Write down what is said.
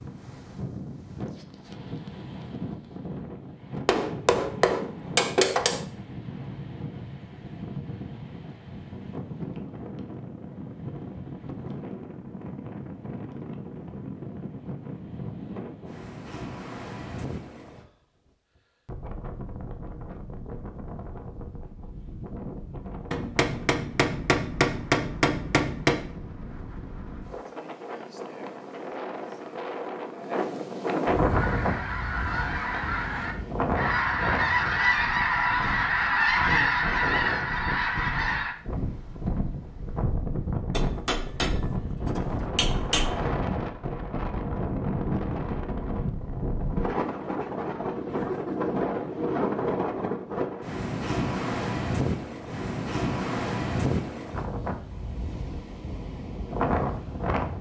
(no speech)